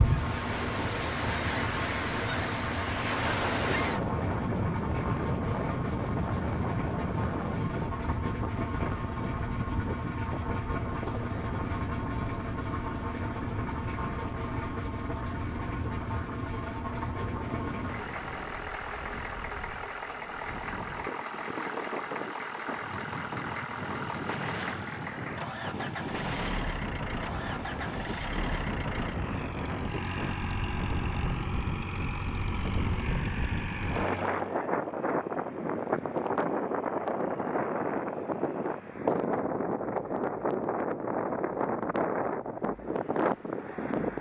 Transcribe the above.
(no speech)